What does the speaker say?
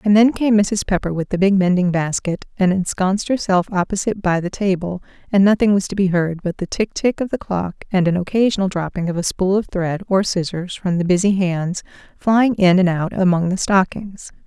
And then came Mrs. Pepper with the big mending basket, and ensconced herself opposite by the table, and nothing was to be heard but the tick-tick of the clock and an occasional dropping of a spool of thread or scissors from the busy hands flying in and out among the stockings.